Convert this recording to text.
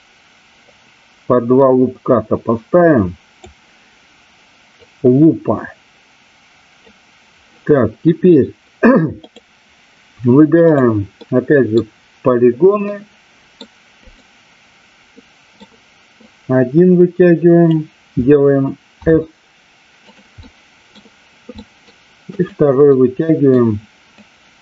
По 2 лупка-то поставим. Лупа. Так, теперь выбираем опять же полигоны. 1 вытягиваем, делаем F. И 2 вытягиваем